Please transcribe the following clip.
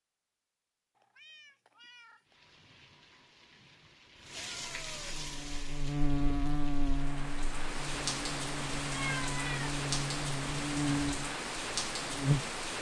(no speech)